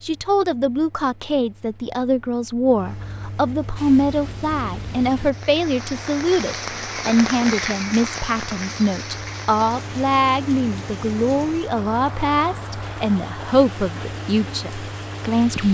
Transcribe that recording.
She told of the blue cockades that the other girls wore, of the Palmetto flag, and of her failure to salute it, and handed him Miss Patten's note. "Our flag means the glory of our past and the hope of the future," glanced